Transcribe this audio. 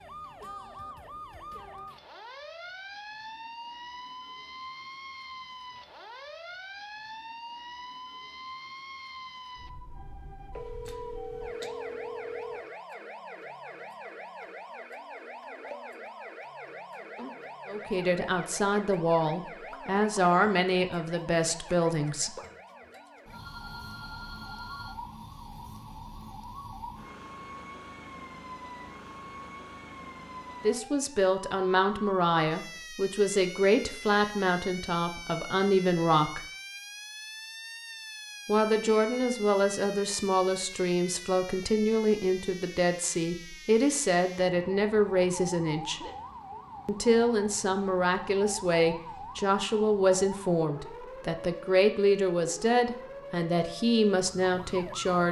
Located outside the wall, as are many of the best buildings. This was built on Mount Moriah, which was a great flat mountaintop of uneven rock. While the Jordan as well as other smaller streams flow continually into the Dead Sea, it is said that it never raises an inch, until in some miraculous way Joshua was informed that the great leader was dead and that he must now take charge